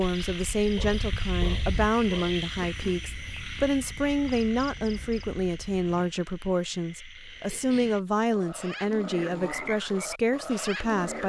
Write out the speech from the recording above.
Forms of the same gentle kind abound among the high peaks, but in spring they not unfrequently attain larger proportions, assuming a violence and energy of expression scarcely surpassed by